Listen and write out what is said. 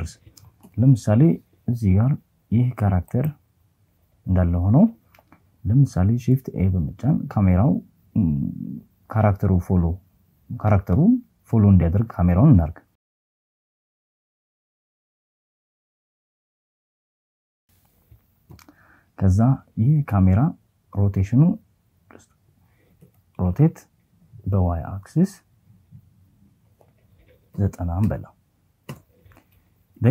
ለምሳሌ እዚህ ጋር ይህ ካራክተር እንዳለ ሆኖ ለምሳሌ shift a በመጫን ካሜራው ካራክተሩ ፎሎ እንዲያደርግ ካሜራውን እናርግ ከዛ ይህ ካሜራ ሮቴሽኑ ሮቴት በy axis 90 በለው